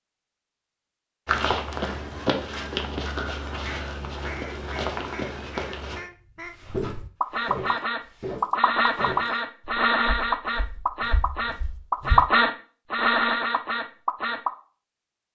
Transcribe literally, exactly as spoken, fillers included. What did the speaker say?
(no speech)